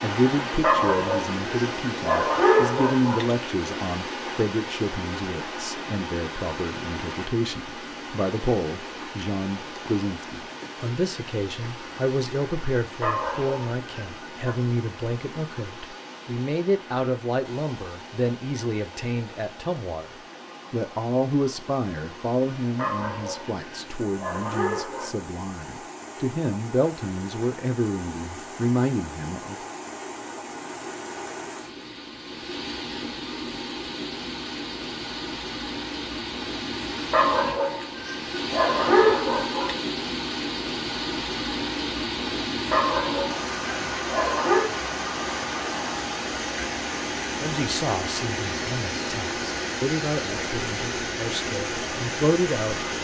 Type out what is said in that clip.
A vivid picture of his method of teaching is given in the lectures on Frédéric Chopin's works and their proper interpretation by the Pole, Jean Kosinski. On this occasion, I was ill-prepared for a poor night camp, having neither blanket nor coat. We made it out of light lumber, then easily obtained at Tumwater. Let all who aspire follow him in his flights toward regions sublime. To him, bell tones were ever ringing, reminding him of Saw seemed an endless task. Floated our effort into our skill and floated out